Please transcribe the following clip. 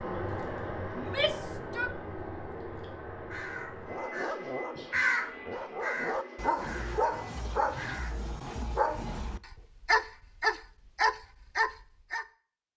(no speech)